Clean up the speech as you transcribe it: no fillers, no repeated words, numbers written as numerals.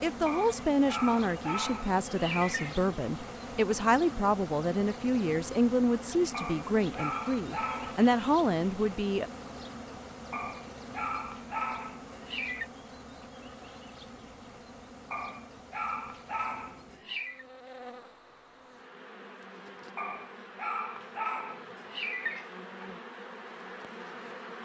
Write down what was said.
If the whole Spanish monarchy should pass to the House of Bourbon, it was highly probable that in a few years England would cease to be great and free, and that Holland would be